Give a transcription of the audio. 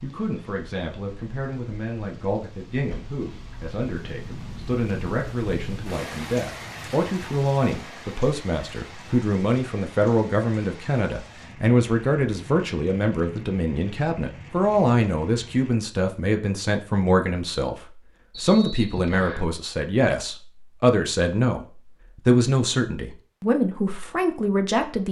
You couldn't, for example, have compared him with a man like Golgotha Gingham, who, as undertaker, stood in a direct relation to life and death, or to Trelawney, the postmaster, who drew money from the federal government of Canada, and was regarded as virtually a member of the Dominion cabinet. For all I know, this Cuban stuff may have been sent from Morgan himself. Some of the people in Mariposa said yes, others said no. There was no certainty. Women who frankly rejected the